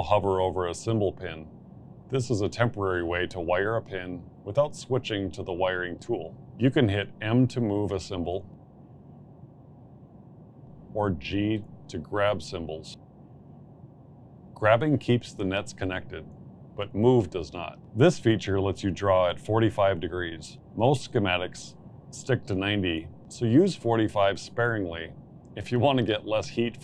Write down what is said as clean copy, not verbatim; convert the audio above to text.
Hover over a symbol pin. This is a temporary way to wire a pin without switching to the wiring tool. You can hit M to move a symbol, or G to grab symbols. Grabbing keeps the nets connected, but move does not. This feature lets you draw at 45 degrees. Most schematics stick to 90, so use 45 sparingly if you want to get less heat